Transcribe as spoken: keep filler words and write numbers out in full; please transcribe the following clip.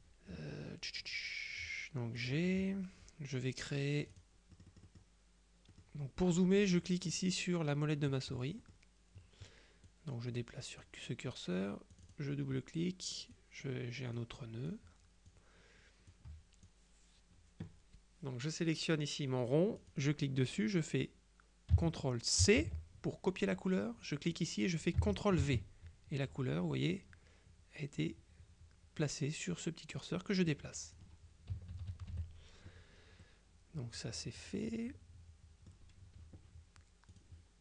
Euh, donc j'ai... Je vais créer... Donc pour zoomer, je clique ici sur la molette de ma souris. Donc je déplace sur ce curseur, je double-clique, j'ai un autre nœud. Donc je sélectionne ici mon rond, je clique dessus, je fais contrôle C pour copier la couleur, je clique ici et je fais contrôle V. Et la couleur, vous voyez, a été placée sur ce petit curseur que je déplace. Donc ça c'est fait.